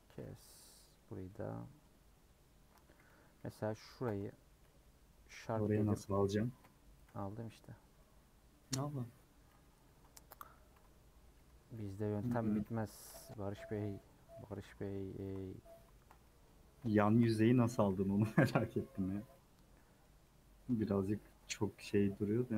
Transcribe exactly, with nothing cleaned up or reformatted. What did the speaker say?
Kes. Burayı da. Mesela şurayı şart oraya edip nasıl alacağım? Aldım işte. Aldım. Bizde yöntem Hı-hı. bitmez. Barış Bey. Barış Bey. Ey. Yan yüzeyi nasıl aldın onu merak ettim ya. Birazcık çok şey duruyor da.